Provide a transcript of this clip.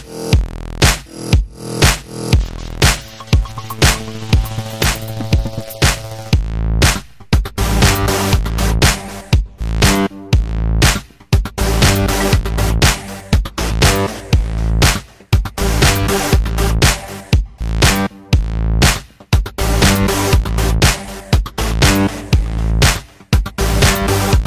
(no speech)